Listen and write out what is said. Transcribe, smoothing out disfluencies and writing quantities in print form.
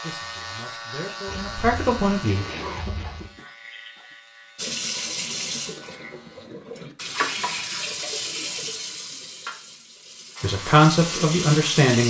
This must therefore, in a practical point of view, there's a concept of the understanding